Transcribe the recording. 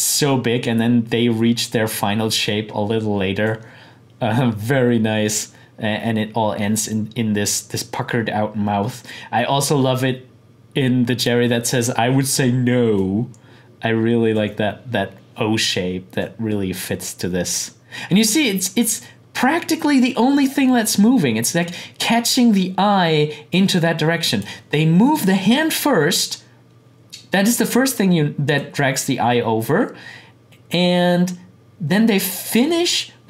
so big, and then they reach their final shape a little later. Very nice. And it all ends in this puckered out mouth. I also love it in the Jerry that says, I would say no. I really like that O shape that really fits to this. And you see, it's practically the only thing that's moving. It's like catching the eye into that direction. They move the hand first. That is the first thing that drags the eye over. And then they finish